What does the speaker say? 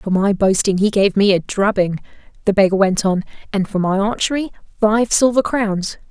For my boasting he gave me a drubbing," the beggar went on, "and for my archery 5 silver crowns.